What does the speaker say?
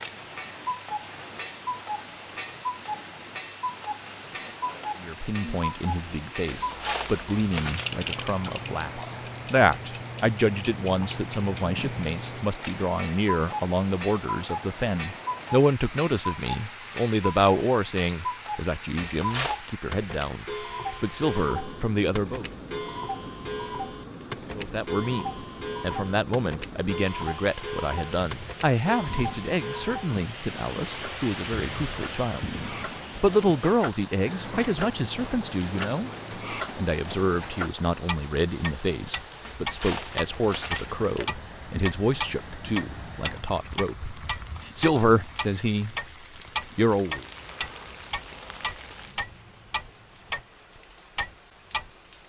Your pinpoint in his big face, but gleaming like a crumb of glass. That, I judged at once that some of my shipmates must be drawing near along the borders of the fen. No one took notice of me, only the bow oar saying, "Is that you, Jim? Keep your head down." But Silver, from the other boat. So that were me, and from that moment I began to regret what I had done. "I have tasted eggs, certainly," said Alice, who was a very truthful child. "But little girls eat eggs quite as much as serpents do, you know." And I observed he was not only red in the face, but spoke as hoarse as a crow, and his voice shook, too, like a taut rope. "Silver," says he, "you're old."